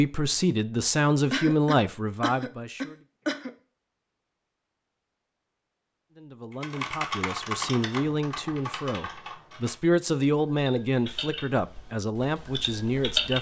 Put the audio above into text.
We proceeded, the sounds of human life revived by short of a London populace were seen reeling to and fro. The spirits of the old man again flickered up, as a lamp which is near its death